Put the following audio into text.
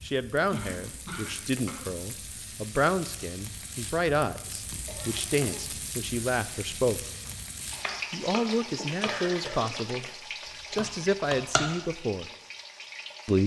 She had brown hair, which didn't curl, a brown skin, and bright eyes, which danced when she laughed or spoke. You all look as natural as possible, just as if I had seen you before.